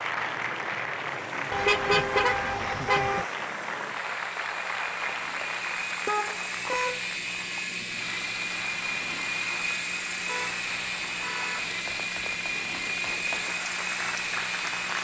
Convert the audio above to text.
(no speech)